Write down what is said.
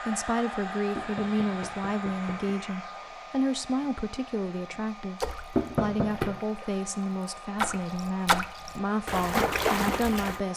In spite of her grief, her demeanor was lively and engaging, and her smile particularly attractive, lighting up her whole face in the most fascinating manner. My fault, and I've done my best